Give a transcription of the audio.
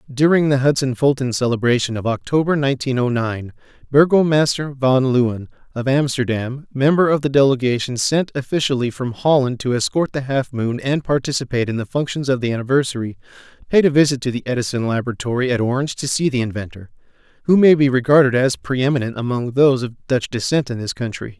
During the Hudson-Fulton celebration of October 1909, Burgomaster van Leeuwen of Amsterdam, member of the delegation sent officially from Holland to escort the Half Moon and participate in the functions of the anniversary, paid a visit to the Edison laboratory at Orange to see the inventor, who may be regarded as preeminent among those of Dutch descent in this country.